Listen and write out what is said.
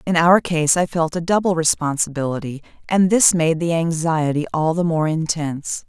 In our case, I felt a double responsibility, and this made the anxiety all the more intense.